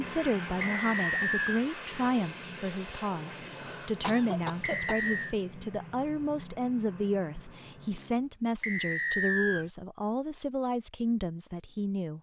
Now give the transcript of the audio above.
considered by Mohammed as a great triumph for his cause. Determined now to spread his faith to the uttermost ends of the earth, he sent messengers to the rulers of all the civilized kingdoms that he knew,